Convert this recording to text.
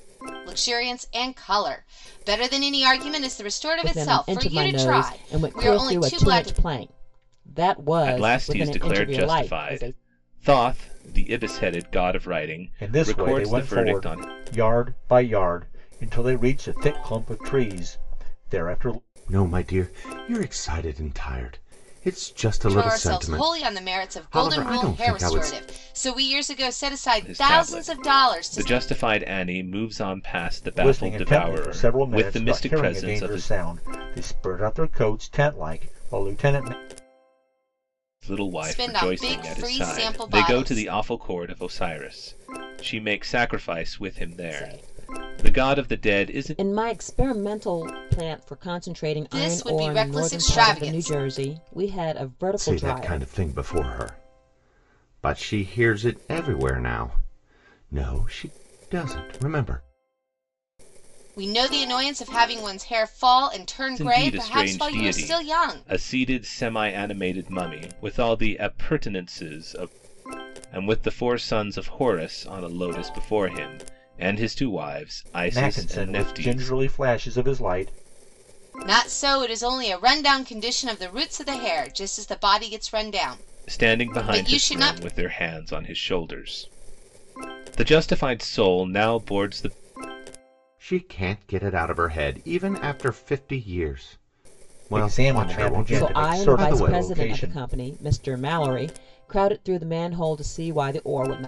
luxuriance, and color. Better than any argument is the restorative itself for you to try. We are only too glad to plank. That was at last he is declared justified. Thoth, the ibis-headed god of writing, records the verdict on yard by yard until they reached a thick clump of trees. Thereafter, no, my dear, you're excited and tired. It's just a little sentiment. Wholly on the merits of Golden Rule hair restorative. So we years ago set aside thousands of dollars to... The justified Annie moves on past the baffled devourer with the mystic presence of the sound. They spread out their coats tent-like while Lieutenant little wife rejoicing at his side. They go to the awful court of Osiris. She makes sacrifice with him there. The god of the dead isn't... In my experimental plant for concentrating iron ore in the northern part of New Jersey, we had a vertical dryer. Say that kind of thing before her. But she hears it everywhere now. No, she doesn't. Remember. We know the annoyance of having one's hair fall and turn gray, perhaps while you are still young. A seated, semi-animated mummy, with all the appurtenances of... and with the 4 sons of Horus on a lotus before him, and his 2 wives, Isis and Nephthys. Gingerly flashes of his light. Not so, it is only a run-down condition of the roots of the hair, just as the body gets run down. Standing behind his throne with their hands on his shoulders. The justified soul now boards the... She can't get it out of her head, even after 50 years. Well, so I and the vice president of the company, Mr. Mallory, crowded through the manhole to see why the ore would not...